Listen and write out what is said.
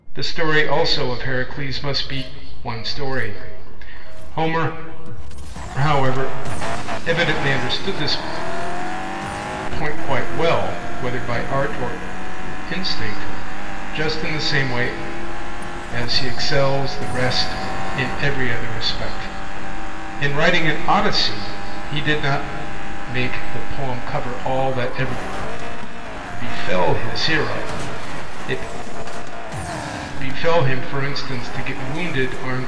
The story also of Heracles must be one story. Homer, however, evidently understood this point quite well, whether by art or instinct, just in the same way as he excels the rest in every other respect. In writing an Odyssey, he did not make the poem cover all that ever befell his hero. It befell him, for instance, to get wounded or